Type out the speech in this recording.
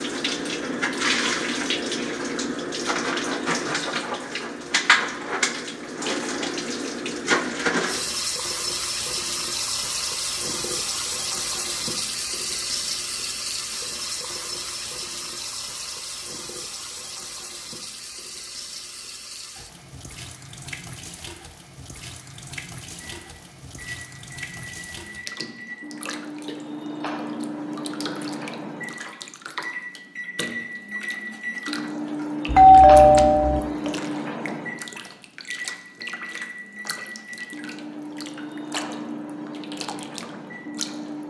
(no speech)